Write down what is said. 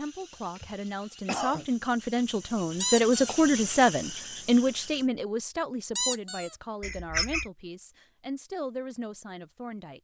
Temple Clock had announced in soft and confidential tones that it was 6:45, in which statement it was stoutly supported by its colleague on our mantelpiece, and still there was no sign of Thorndyke.